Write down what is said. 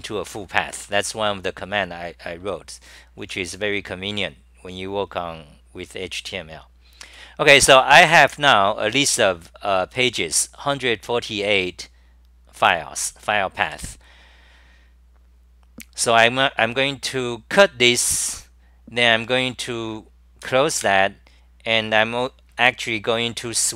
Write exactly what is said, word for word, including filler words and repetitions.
to a full path. That's one of the command I, I wrote, which is very convenient when you work on with H T M L. Okay, so I have now a list of uh, pages, one hundred forty-eight files, file path. So I'm, uh, I'm going to cut this, then I'm going to close that, and I'm actually going to switch